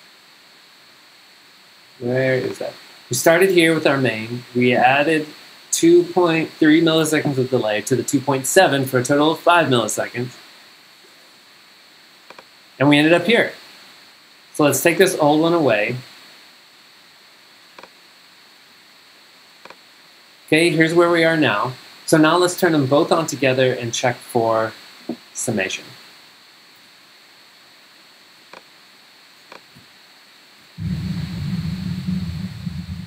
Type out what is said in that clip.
Where is that? We started here with our main. We added 2.3 milliseconds of delay to the 2.7 for a total of 5 milliseconds. And we ended up here. So let's take this old one away. Okay, here's where we are now. So now let's turn them both on together and check for summation.